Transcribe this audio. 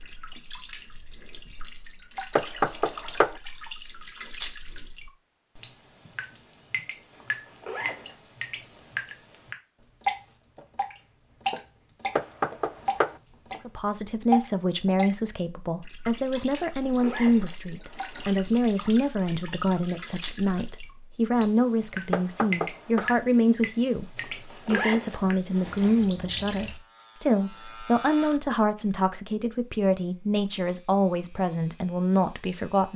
Positiveness of which Marius was capable, as there was never anyone in the street, and as Marius never entered the garden at such night, he ran no risk of being seen. Your heart remains with you. You gaze upon it in the gloom with a shudder. Still, though unknown to hearts intoxicated with purity, nature is always present and will not be forgotten.